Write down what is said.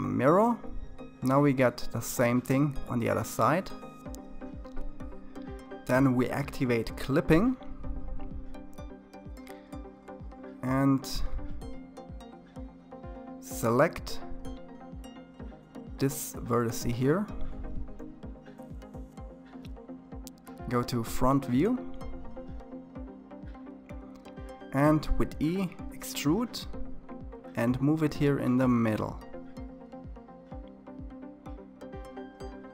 mirror. Now we get the same thing on the other side. Then we activate clipping. And select this vertex here. Go to front view. And with E, extrude and move it here in the middle.